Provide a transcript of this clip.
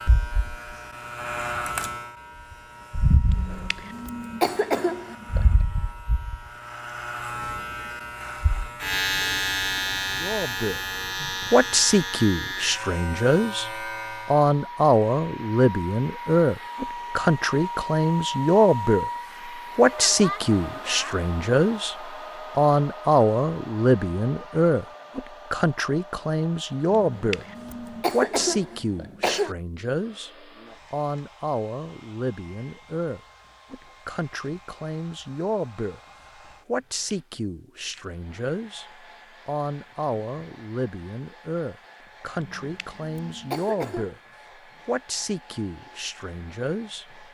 What seek you, strangers, on our Libyan earth? What country claims your birth? What seek you, strangers, on our Libyan earth? What country claims your birth? What seek you, strangers, on our Libyan earth? What country claims your birth? What seek you, strangers, on our Libyan earth? Country claims your birth. What seek you, strangers?